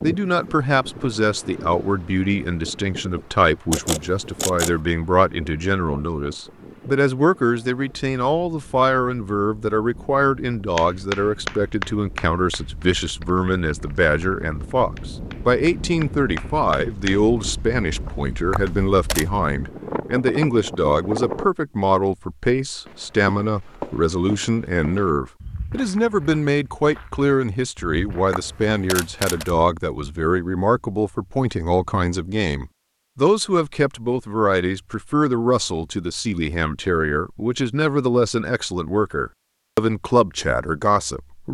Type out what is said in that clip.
They do not perhaps possess the outward beauty and distinction of type which would justify their being brought into general notice, but as workers they retain all the fire and verve that are required in dogs that are expected to encounter such vicious vermin as the badger and the fox. By 1835, the old Spanish pointer had been left behind, and the English dog was a perfect model for pace, stamina, resolution, and nerve. It has never been made quite clear in history why the Spaniards had a dog that was very remarkable for pointing all kinds of game. Those who have kept both varieties prefer the Russell to the Sealyham Terrier, which is nevertheless an excellent worker. Of in club chat or gossip,